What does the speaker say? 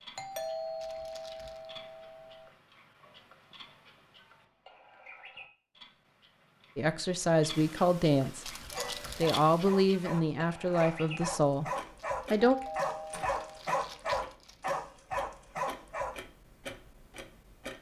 The exercise we call dance. They all believe in the afterlife of the soul. I don't...